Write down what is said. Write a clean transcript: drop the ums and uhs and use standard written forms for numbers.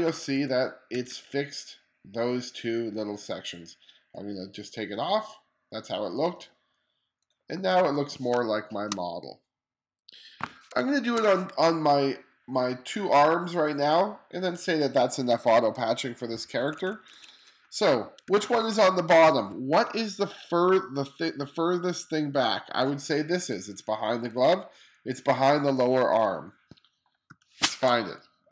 You'll see that it's fixed those two little sections. I'm going to just take it off. That's how it looked. And now it looks more like my model. I'm going to do it on my two arms right now, and then say that that's enough auto patching for this character. So, which one is on the bottom? What is the furthest thing back? I would say this is. It's behind the glove. It's behind the lower arm. Let's find it.